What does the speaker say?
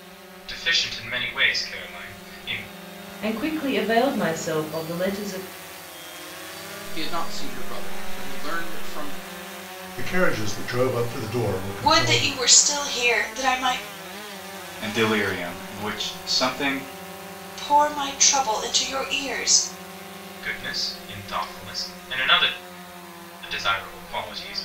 Deficient in many ways, Caroline. And quickly availed myself of the letters of... He had not seen her brother, but he learned from... The carriages that drove up to the door were... Would that you were still here, that I might... And delirium, in which something... Pour my trouble into your ears. Goodness, in thoughtfulness, and another desirable qualities.